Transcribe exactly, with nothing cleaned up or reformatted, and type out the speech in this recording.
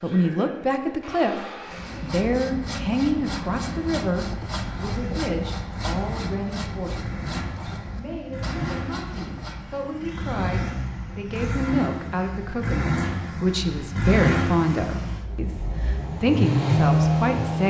But when he looked back at the cliff, there, hanging across the river, was a bridge all ready for him, made of sugar coffee. But when he cried, they gave him milk out of the cocoanut, which he was very fond of, thinking themselves quite safe.